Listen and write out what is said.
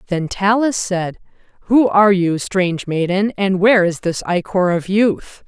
Then Talus said, "Who are you, strange maiden, and where is this ichor of youth?"